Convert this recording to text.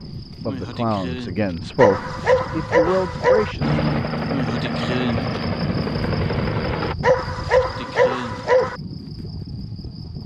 of the clowns again spoke with the world's gracious.